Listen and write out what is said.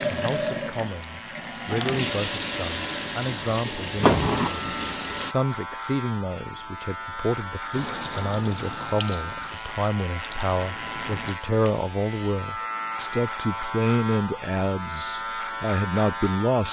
The House of Commons readily voted sums unexampled in history, sums exceeding those which had supported the fleets and armies of Cromwell at the time when his power was the terror of all the world. Stuck to plain and ads. I had not been lost